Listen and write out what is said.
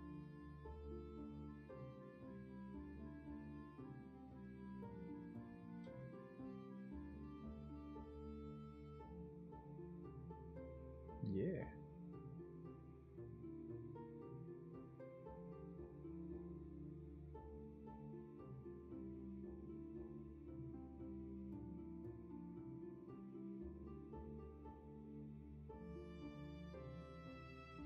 Yeah.